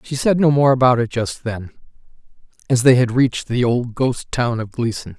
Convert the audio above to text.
She said no more about it just then, as they had reached the old ghost town of Gleason.